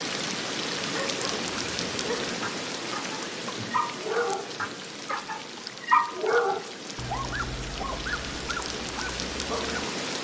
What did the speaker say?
(no speech)